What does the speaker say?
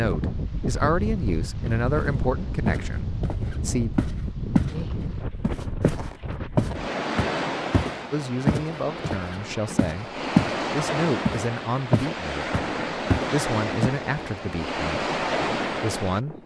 node is already in use in another important connection. See, those using the above term shall say, this node is an on-the-beat node. This one is an after-the-beat node. This one